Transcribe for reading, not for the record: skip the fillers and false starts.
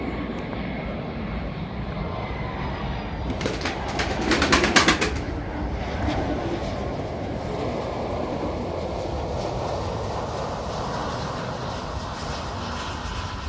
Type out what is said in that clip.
(no speech)